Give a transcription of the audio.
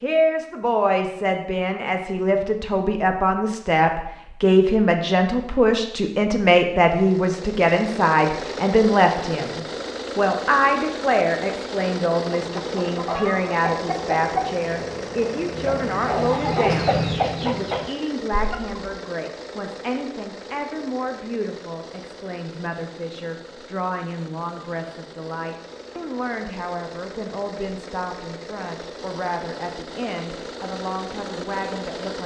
"Here's the boy," said Ben as he lifted Toby up on the step, gave him a gentle push to intimate that he was to get inside, and then left him. "Well, I declare," exclaimed old Mr. King, peering out of his bath chair, "if you children aren't loaded down." He was eating black Hamburg grapes. "Was anything ever more beautiful?" exclaimed Mother Fisher, drawing in long breaths of delight. Ben learned, however, when old Ben stopped in front, or rather at the end, of a long covered wagon that looked